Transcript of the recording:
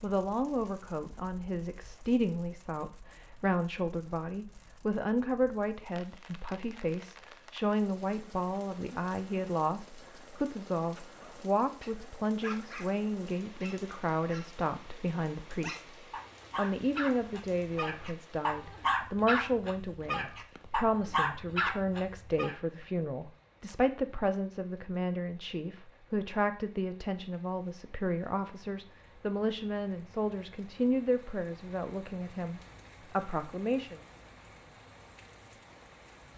with a long overcoat on his exceedingly stout, round-shouldered body, with uncovered white head and puffy face showing the white ball of the eye he had lost, Kutúzov walked with plunging, swaying gait into the crowd and stopped behind the priest. On the evening of the day the old prince died, the marshal went away, promising to return next day for the funeral. Despite the presence of the commander-in-chief, who attracted the attention of all the superior officers, the militiamen and soldiers continued their prayers without looking at him. A proclamation